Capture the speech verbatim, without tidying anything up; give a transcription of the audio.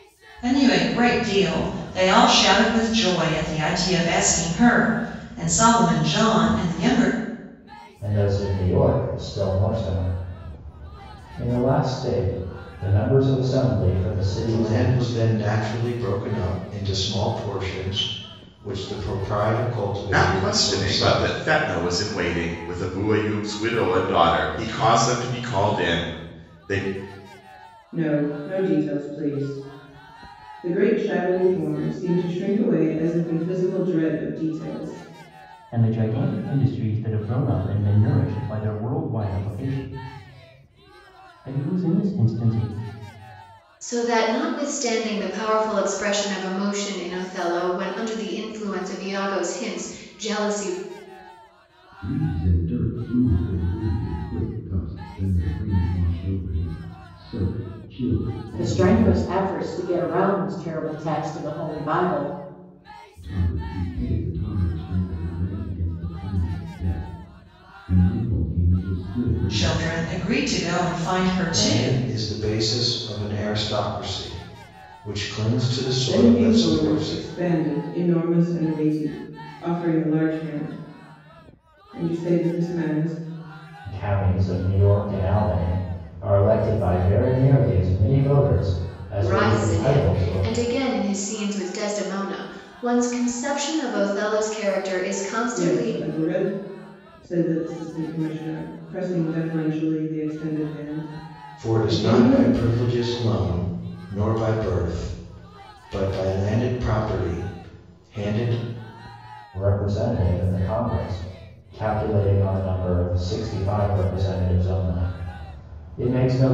Anyway, great deal. They all shouted with joy at the idea of asking her, and Solomon John and the younger. And those in New York still more so. In the last day, the numbers of assembly for the city land was then naturally broken up into small portions, which the proprietor cultivated. Not questioning but that Thecla was in waiting with Abu Ayyub's widow and daughter, he caused them to be called in. They... No, no details, please. The great shadowy form seemed to shrink away as if in physical dread of details. And the gigantic industries that have grown up and been nourished by their worldwide application. But it was in this instance. So that notwithstanding the powerful expression of emotion in Othello when under the influence of Iago's hints, jealousy... Trees and dirt flew in quick gusts, then the rain washed over him. So, chill. The strenuous efforts to get around this terrible text of the Holy Bible. Thomas, he paid the Thomas strength of the rain against the planet of death. And people came and was still. Children agreed to go and find her too. Is the basis of an aristocracy, which clings to the soil that supports it. Expanded, enormous and weighty, offering a large hand. And you say that this man is... The counties of New York and Albany are elected by very nearly as many voters as rises in him, and again in his scenes with Desdemona, one's conception of Othello's character is constantly... Yes, I've read, said that the assistant commissioner, pressing deferentially the extended hand. For it is not by privileges alone, nor by birth, but by landed property, handed representative in the Congress, calculating on the number of sixty-five representatives only. It makes no